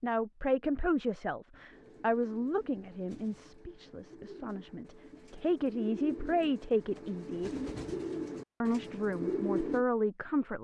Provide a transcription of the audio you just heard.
Now, pray compose yourself." I was looking at him in speechless astonishment. "Take it easy, pray take it easy." Furnished room, more thoroughly comfortless.